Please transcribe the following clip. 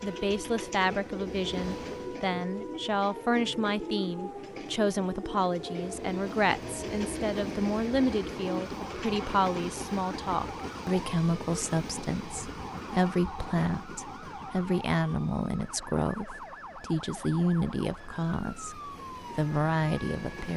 the baseless fabric of a vision, then, shall furnish my theme, chosen with apologies and regrets, instead of the more limited field of Pretty Polly's small talk. Every chemical substance, every plant, every animal in its growth teaches the unity of cause, the variety of appearance.